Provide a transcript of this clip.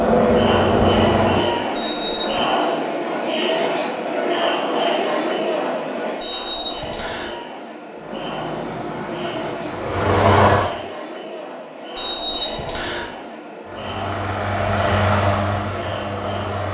(no speech)